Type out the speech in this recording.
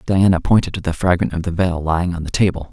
Diana pointed to the fragment of the veil lying on the table.